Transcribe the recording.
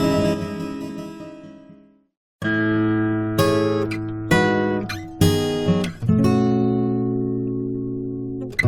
(no speech)